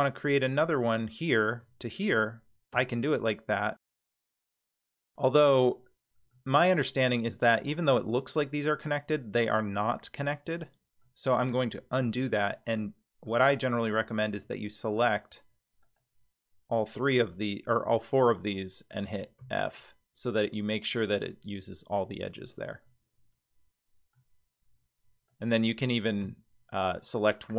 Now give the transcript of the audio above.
want to create another one here to here, I can do it like that. Although my understanding is that even though it looks like these are connected, they are not connected. So I'm going to undo that. And what I generally recommend is that you select all 3 of the, or all 4 of these and hit F so that you make sure that it uses all the edges there. And then you can even select